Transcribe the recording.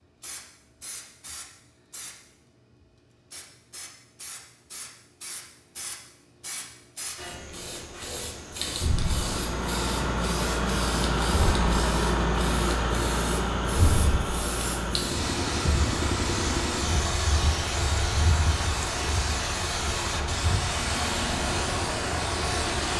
(no speech)